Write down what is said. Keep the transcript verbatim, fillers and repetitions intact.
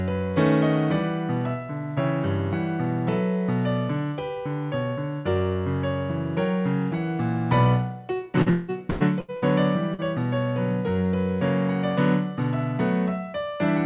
(no speech)